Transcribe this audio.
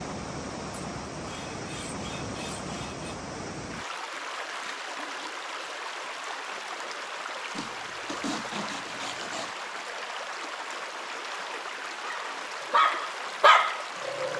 (no speech)